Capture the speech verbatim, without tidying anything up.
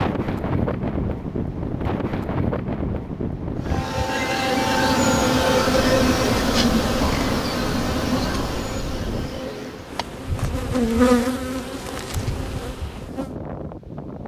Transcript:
(no speech)